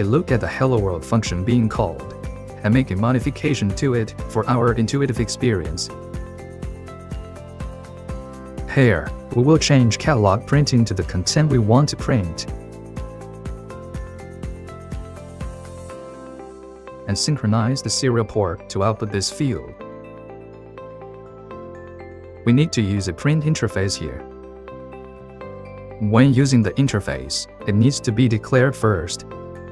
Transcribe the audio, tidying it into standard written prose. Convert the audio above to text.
Look at the hello world function being called and make a modification to it for our intuitive experience. Here, we will change catalog printing to the content we want to print and synchronize the serial port to output this field. We need to use a print interface here. When using the interface, it needs to be declared first.